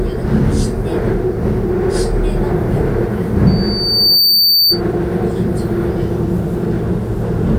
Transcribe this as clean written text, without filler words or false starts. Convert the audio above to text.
(no speech)